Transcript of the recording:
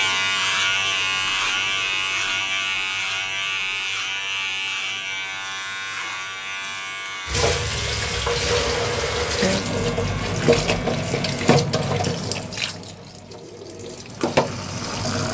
Okay.